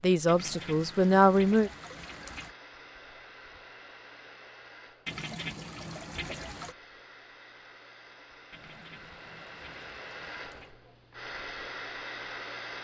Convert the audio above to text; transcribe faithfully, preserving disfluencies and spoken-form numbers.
These obstacles were now removed.